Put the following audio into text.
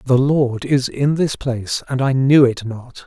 The Lord is in this place, and I knew it not.